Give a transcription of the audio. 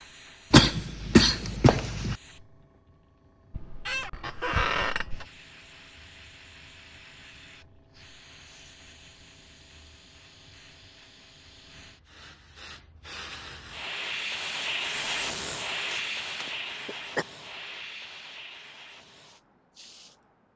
(no speech)